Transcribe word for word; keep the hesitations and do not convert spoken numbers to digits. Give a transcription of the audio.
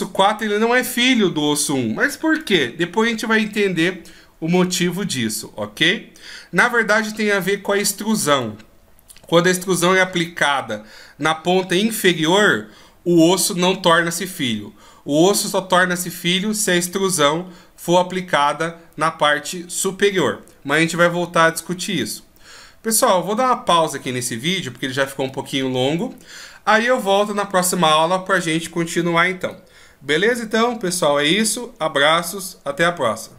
osso quatro ele não é filho do osso um. Mas por quê? Depois a gente vai entender o motivo disso, ok? Na verdade tem a ver com a extrusão. Quando a extrusão é aplicada na ponta inferior, o osso não torna-se filho. O osso só torna-se filho se a extrusão for aplicada na parte superior. Mas a gente vai voltar a discutir isso. Pessoal, eu vou dar uma pausa aqui nesse vídeo, porque ele já ficou um pouquinho longo. Aí eu volto na próxima aula para a gente continuar então. Beleza? Então, pessoal, é isso. Abraços. Até a próxima.